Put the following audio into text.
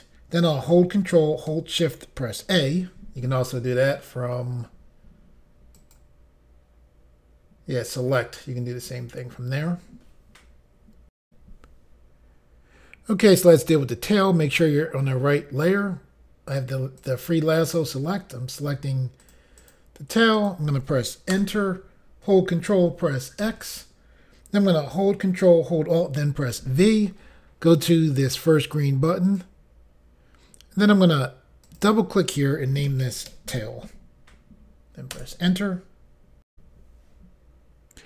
Then I'll hold Control, hold Shift, press A. You can also do that from, select. You can do the same thing from there. Okay, so let's deal with the tail. Make sure you're on the right layer. I have the free lasso select. I'm selecting the tail. I'm going to press Enter, hold Control, press X. Then I'm going to hold Control, hold Alt, then press V. Go to this first green button. Then I'm going to double click here and name this tail. Then press Enter.